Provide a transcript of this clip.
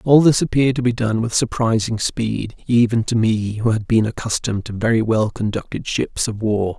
All this appeared to be done with surprising speed, even to me who had been accustomed to very well-conducted ships of war.